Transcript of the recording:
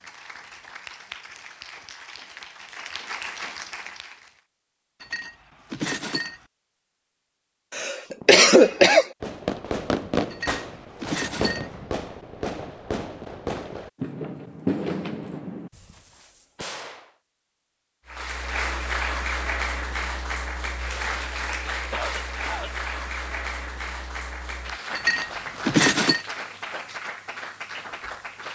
(no speech)